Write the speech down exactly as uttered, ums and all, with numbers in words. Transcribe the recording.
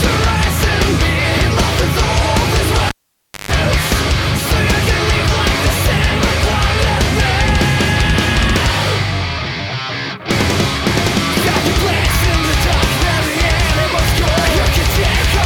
(no speech)